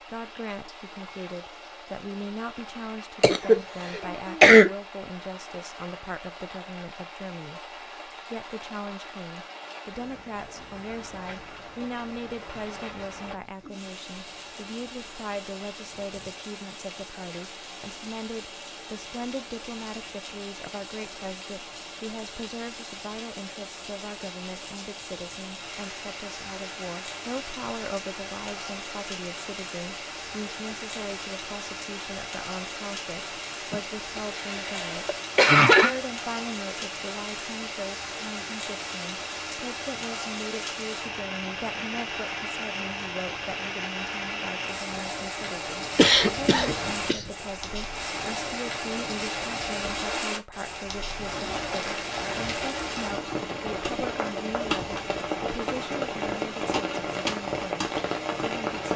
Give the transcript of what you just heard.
God grant, he concluded, that we may not be challenged to defend them by acts of willful injustice on the part of the government of Germany. Yet the challenge came. The Democrats, on their side, renominated President Wilson by acclamation, reviewed with pride the legislative achievements of the party, and commended the splendid diplomatic victories of our great president, who has preserved the vital interests of our government and its citizens and kept us out of war. No power over the lives and property of citizens, deemed necessary to the prosecution of the armed conflict, was withheld from the government. In the third and final note of July 21st, 1915, President Wilson made it clear to Germany that he meant what he said when he wrote that he would maintain the rights of American citizens. Said the President, must be a free and respectful and helpful part for which he is responsible. On the second note, they cover on June 11th the position of the United States was unimportant.